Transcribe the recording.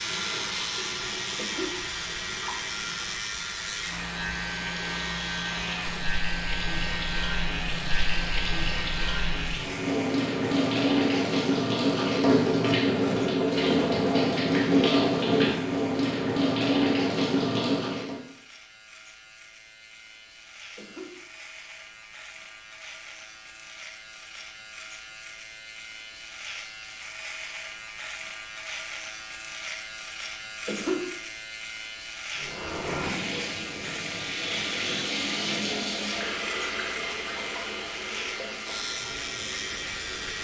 (no speech)